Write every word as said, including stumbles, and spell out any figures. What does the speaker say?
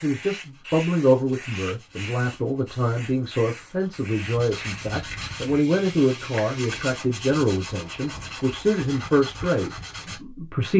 He was just bubbling over with mirth, and laughed all the time, being so offensively joyous, in fact, that when he went into a car he attracted general attention, which suited him first rate.